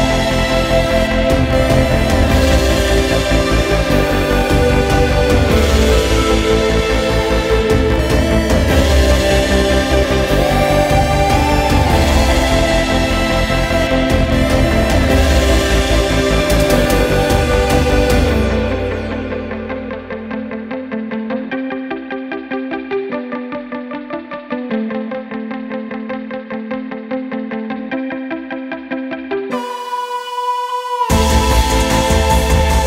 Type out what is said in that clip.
(no speech)